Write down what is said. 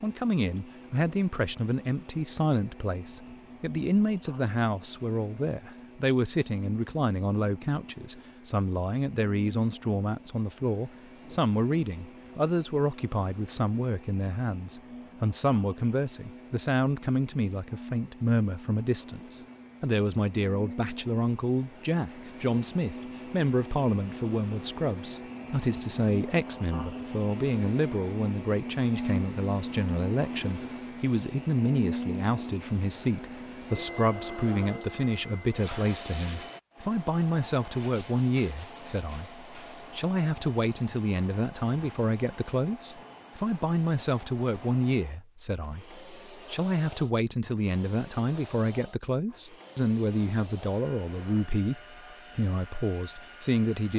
On coming in, I had the impression of an empty, silent place, yet the inmates of the house were all there. They were sitting and reclining on low couches, some lying at their ease on straw mats on the floor, some were reading, others were occupied with some work in their hands, and some were conversing, the sound coming to me like a faint murmur from a distance. And there was my dear old bachelor uncle Jack, John Smith, Member of Parliament for Wormwood Scrubs. That is to say, ex-member, for being a Liberal when the great change came at the last general election, he was ignominiously ousted from his seat, the Scrubs proving at the finish a bitter place to him. "If I bind myself to work 1 year," said I, "shall I have to wait until the end of that time before I get the clothes?" "If I bind myself to work 1 year," said I, "shall I have to wait until the end of that time before I get the clothes? And whether you have the dollar or the rupee," here I paused, seeing that he did